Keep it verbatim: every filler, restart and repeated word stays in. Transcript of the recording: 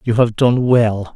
You have done well.